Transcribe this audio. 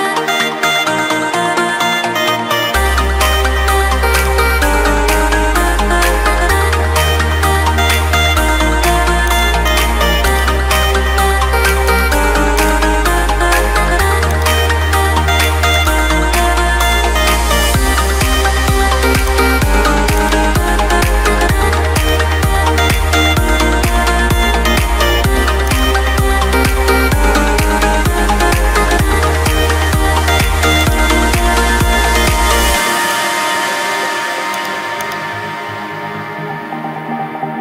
(no speech)